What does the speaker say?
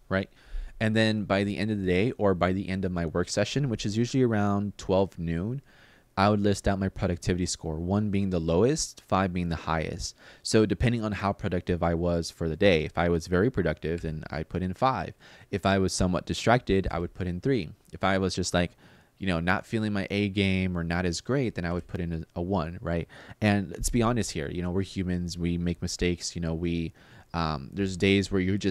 right? And then by the end of the day, or by the end of my work session, which is usually around 12 noon, I would list out my productivity score, 1 being the lowest, 5 being the highest. So depending on how productive I was for the day, if I was very productive, then I'd put in 5. If I was somewhat distracted, I would put in 3. If I was just like, you know, not feeling my A game or not as great, then I would put in a 1, right? And let's be honest here, you know, we're humans, we make mistakes, you know, there's days where you're just